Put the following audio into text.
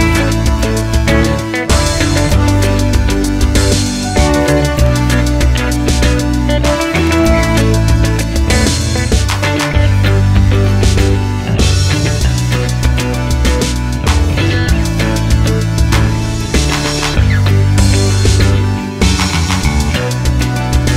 (no speech)